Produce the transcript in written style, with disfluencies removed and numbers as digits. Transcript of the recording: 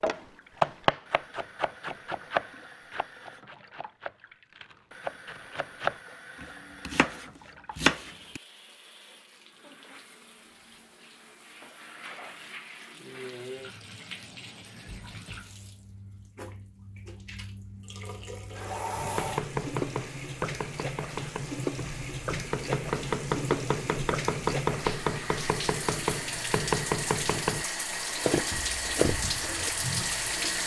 (no speech)